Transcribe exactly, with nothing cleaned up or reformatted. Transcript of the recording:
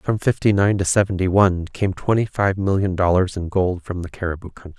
From fifty-nine to seventy-one came twenty-five million dollars in gold from the Caribou Country.